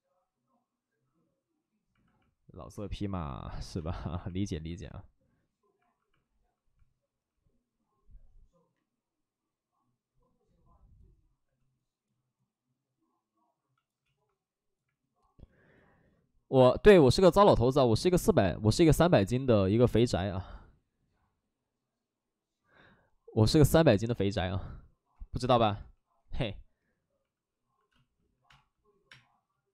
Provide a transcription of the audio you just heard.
老色批嘛，是吧？理解理解啊。我是个糟老头子啊，我是一个300斤的一个肥宅啊，我是个300斤的肥宅啊，不知道吧？嘿。